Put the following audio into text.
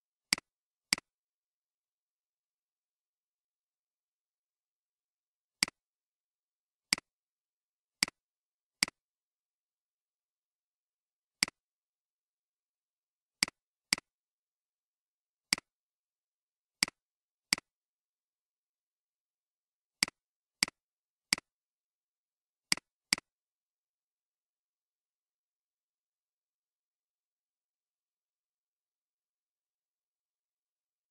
(no speech)